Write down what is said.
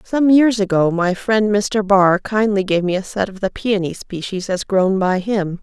Some years ago, my friend Mr. Barr kindly gave me a set of the peony species as grown by him.